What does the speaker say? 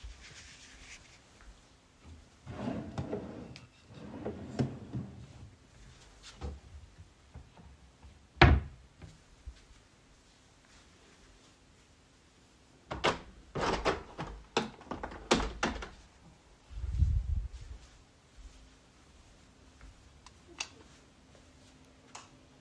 (no speech)